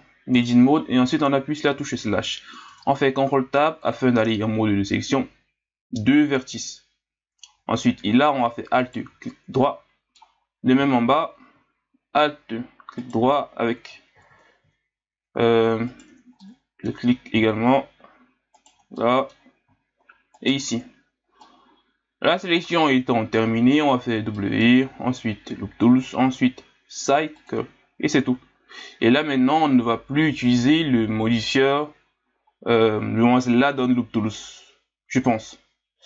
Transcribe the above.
Edit Mode, et ensuite on appuie sur la touche slash. On fait CTRL Tab afin d'aller en mode de sélection 2 vertices. Ensuite, et là, on va faire Alt, clic droit. De même en bas, Alt, clic droit avec le clic également. Là. Et ici. La sélection étant terminée, on va faire W, ensuite Loop Tools, ensuite Cycle, et c'est tout. Et là maintenant, on ne va plus utiliser le modifieur, l'add-on Loop Tools, je pense.